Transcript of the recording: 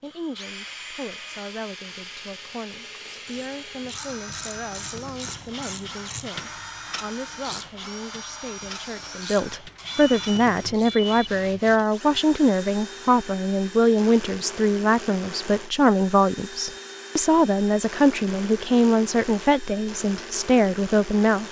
In England, poets are relegated to a corner. The earth and the fullness thereof belongs to the men who can sing. On this rock have the English state and church been built. Further than that, in every library there are Washington Irving, Hawthorne, and William Winter's 3 lachrymose but charming volumes. I saw them as a countryman who came on certain fete days and stared with open mouth.